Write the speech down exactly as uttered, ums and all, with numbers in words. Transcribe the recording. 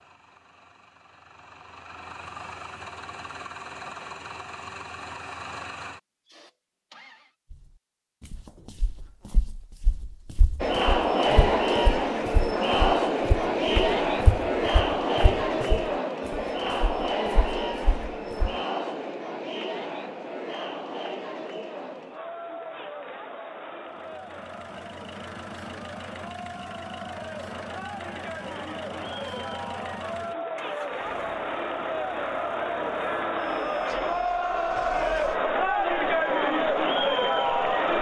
(no speech)